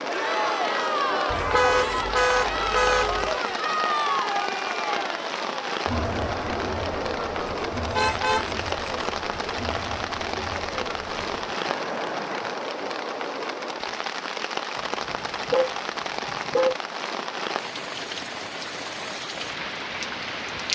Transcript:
(no speech)